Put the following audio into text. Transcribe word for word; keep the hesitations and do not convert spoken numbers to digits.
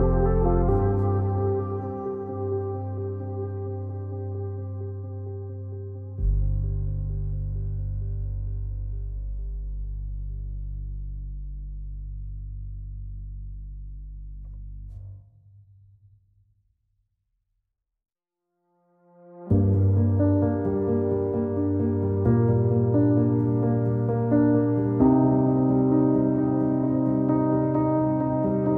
(no speech)